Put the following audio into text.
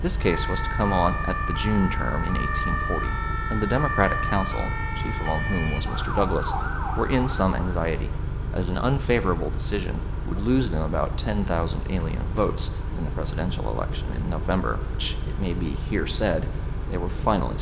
This case was to come on at the June term in 1840, and the Democratic council, chief among whom was Mr. Douglas, were in some anxiety, as an unfavorable decision would lose them about 10,000 alien votes in the presidential election in November, which, it may be here said, they were finally